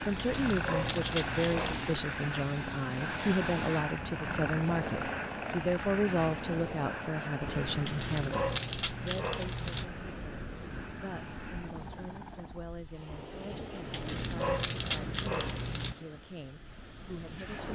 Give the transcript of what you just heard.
From certain movements which looked very suspicious in John's eyes, he had been allotted to the Southern market. He therefore resolved to look out for a habitation in Canada. Red faced as when concerned, thus, in the most earnest as well as in an intelligent manner, Charles described Canada to Tequila Kane, who had hitherto